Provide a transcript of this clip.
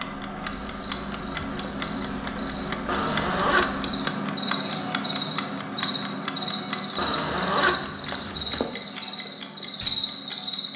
(no speech)